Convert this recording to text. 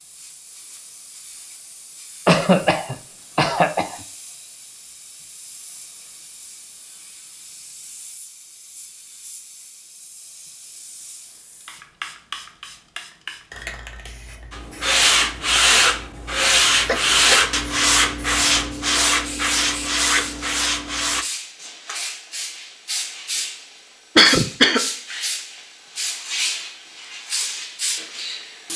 (no speech)